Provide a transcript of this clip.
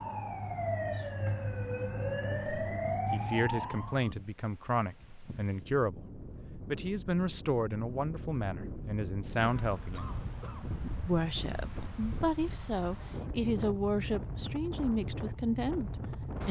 He feared his complaint had become chronic and incurable, but he has been restored in a wonderful manner and is in sound health again. Worship. But if so, it is a worship strangely mixed with contempt.